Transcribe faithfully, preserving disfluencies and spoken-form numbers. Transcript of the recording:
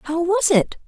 How was it?